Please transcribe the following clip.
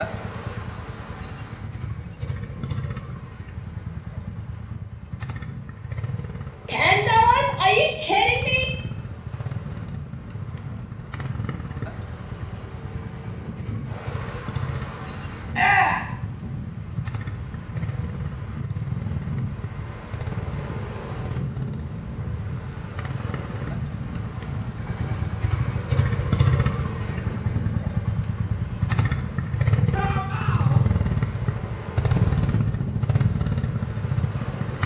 $10? Are you kidding me?